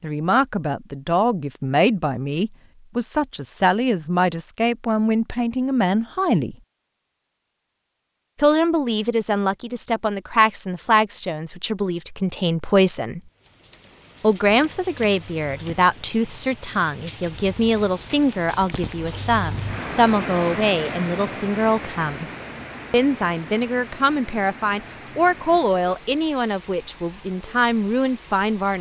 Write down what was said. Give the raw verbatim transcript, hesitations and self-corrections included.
The remark about the dog, if made by me, was such a sally as might escape one when painting a man highly. Children believe it is unlucky to step on the cracks in the flagstones, which are believed to contain poison. Old Grandfather Greybeard, without tooths or tongue, if you'll give me a little finger, I'll give you a thumb. Thumb'll go away, and little finger'll come. Benzine, vinegar, common paraffine, or coal oil, any one of which will in time ruin fine varnish.